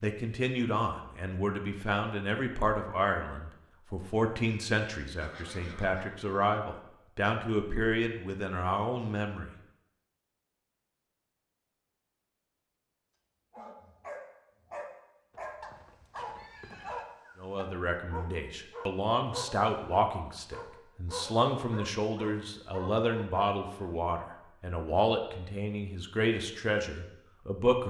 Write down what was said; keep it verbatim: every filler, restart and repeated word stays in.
They continued on and were to be found in every part of Ireland for fourteen centuries after Saint Patrick's arrival, down to a period within our own memory. No other recommendation. A long, stout walking stick, and slung from the shoulders a leathern bottle for water, and a wallet containing his greatest treasure, a book